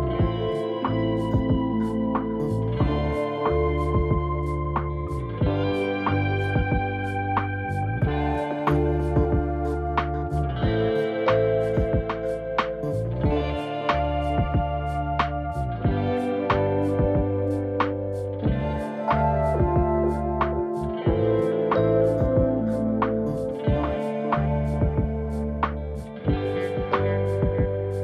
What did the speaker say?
(no speech)